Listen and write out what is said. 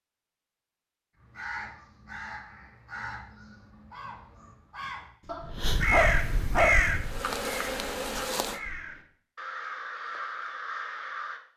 (no speech)